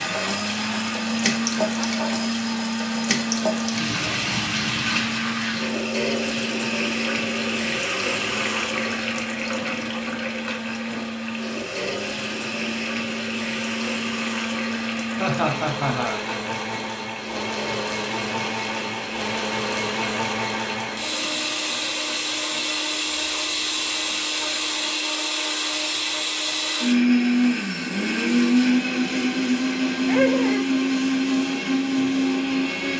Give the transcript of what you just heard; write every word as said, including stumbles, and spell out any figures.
(no speech)